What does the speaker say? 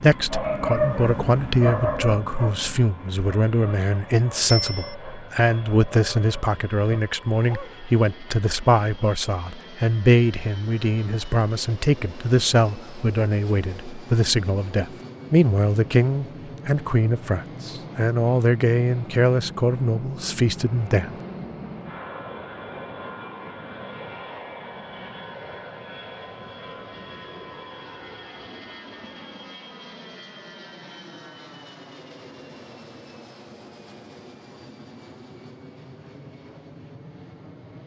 Next, Cotton bought a quantity of a drug whose fumes would render a man insensible, and with this in his pocket early next morning, he went to the spy Barsad, and bade him redeem his promise and take him to the cell where Darnay waited for the signal of death. Meanwhile the King and Queen of France, and all their gay and careless court of nobles, feasted and danced.